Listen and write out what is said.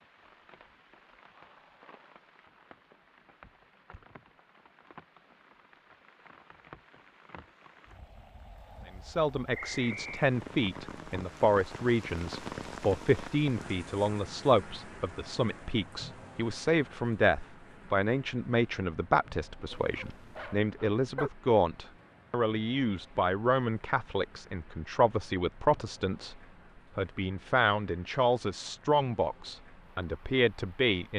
Seldom exceeds 10 feet in the forest regions, or 15 feet along the slopes of the summit peaks. He was saved from death by an ancient matron of the Baptist persuasion named Elizabeth Gaunt, primarily used by Roman Catholics in controversy with Protestants, had been found in Charles's strongbox and appeared to be